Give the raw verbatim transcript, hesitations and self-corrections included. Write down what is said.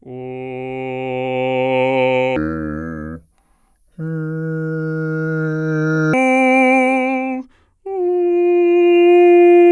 (no speech)